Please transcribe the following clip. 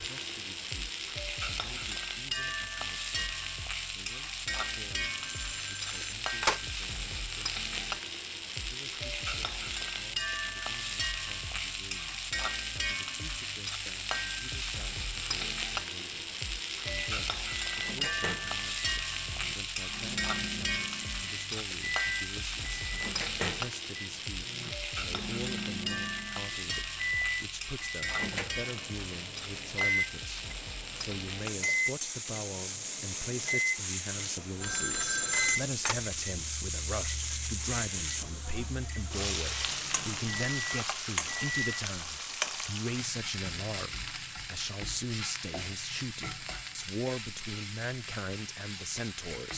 Just to be free, to make it even as I had said. The world stopped caring. It felt empty, supernatural, small. It was too possessive to pause, and the end was far too vague. So the key took their stand on either side of the door and waited. And then it woke something magic. When Calpurnia says to the story of Ulysses, custody speak, and they all but nod heartily, which puts them in better humor with Telemachus. So Eumaeus brought the bow on and placed it in the hands of Ulysses. Let us have at him with a rush to drive him from the pavement and doorway. We can then get through into the town and raise such an alarm as shall soon stay his shooting. 'Tis war between mankind and the centaurs.